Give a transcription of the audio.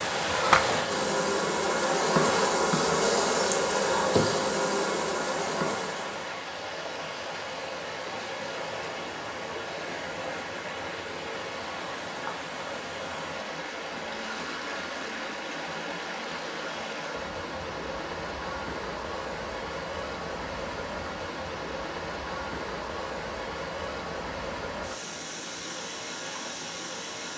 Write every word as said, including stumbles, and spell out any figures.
(no speech)